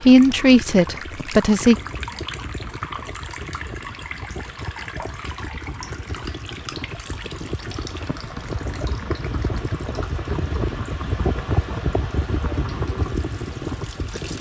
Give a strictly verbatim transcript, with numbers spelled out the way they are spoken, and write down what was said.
He entreated, but as he